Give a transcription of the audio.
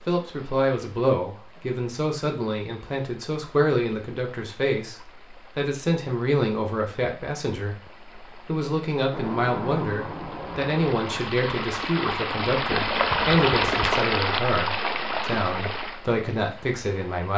Philip's reply was a blow, given so suddenly and planted so squarely in the conductor's face, that it sent him reeling over a fat passenger, who was looking up in mild wonder that any one should dare to dispute with the conductor and against the sight of the car. Down, though I could not fix it in my mind.